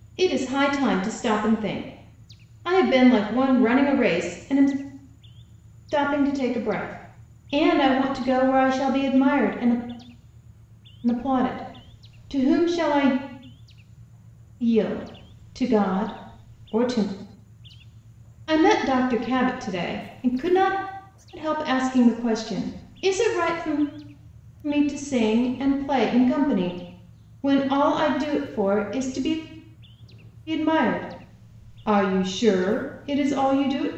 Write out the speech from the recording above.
It is high time to stop and think. I have been like one running a race and am stopping to take a breath. And I want to go where I shall be admired and applauded. To whom shall I yield? To God or to me? I met Dr. Cabot today and could not help asking the question, is it right for me to sing and play in company when all I do it for is to be admired? Are you sure it is all you do it